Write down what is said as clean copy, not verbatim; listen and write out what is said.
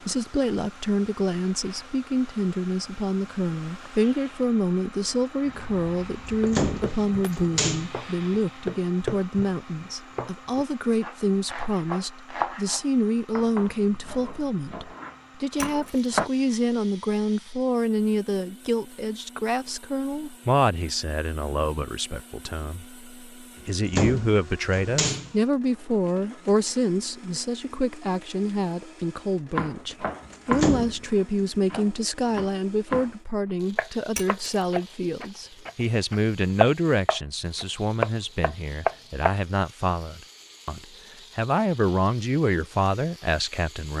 Mrs. Blaylock turned a glance of speaking tenderness upon the colonel, fingered for a moment the silvery curl that drooped upon her bosom, then looked again toward the mountains. Of all the great things promised, the scenery alone came to fulfillment. Did you happen to squeeze in on the ground floor in any of the gilt-edged graphs, Colonel? Maud, he said in a low but respectful tone. Is it you who have betrayed us? Never before or since was such a quick action had in Cold Branch. One last trip he was making to Skyland before departing to other salad fields. He has moved in no direction since this woman has been here that I have not followed. Have I ever wronged you or your father? Asked Captain Wren.